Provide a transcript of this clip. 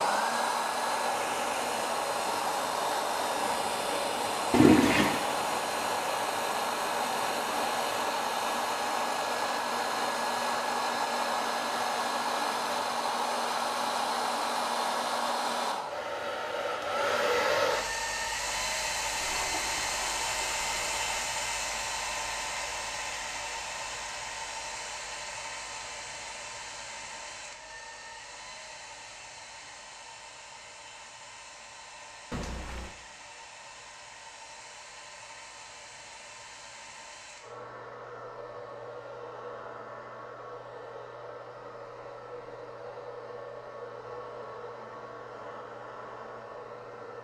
(no speech)